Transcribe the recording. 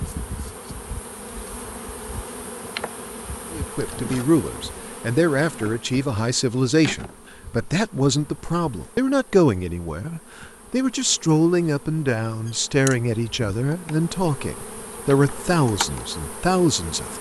Equipped to be rulers, and thereafter achieve a high civilization. But that wasn't the problem. They were not going anywhere. They were just strolling up and down, staring at each other and talking. There were thousands and thousands of them.